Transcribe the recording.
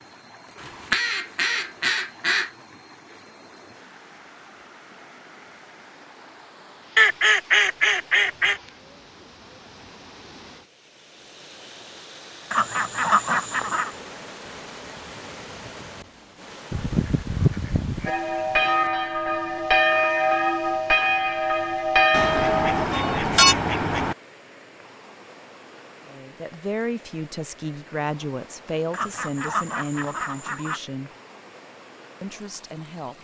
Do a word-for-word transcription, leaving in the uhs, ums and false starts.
That very few Tuskegee graduates fail to send us an annual contribution. Interest and help